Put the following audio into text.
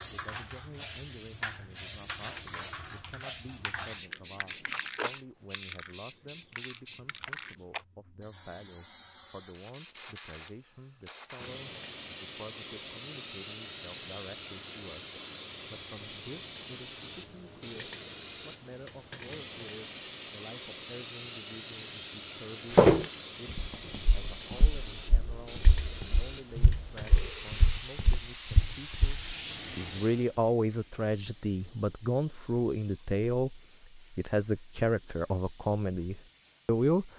because it doesn't anyway happen. It is not possible. It cannot be, the statement of us. Only when we have lost them do we become sensible of their value. For the want, the privation, the sorrow, the positive communicating itself directly to us. But from this, it is sufficiently clear what matter of quality is the life of every individual in each service. It, as a whole and in general, only lays stress upon its most significant features. Is really always a tragedy, but gone through in detail, it has the character of a comedy. The will